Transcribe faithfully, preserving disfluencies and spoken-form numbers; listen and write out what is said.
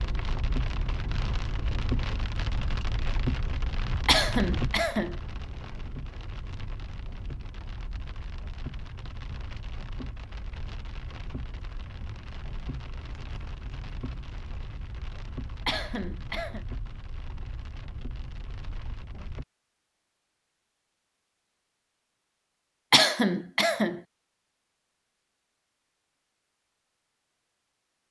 (no speech)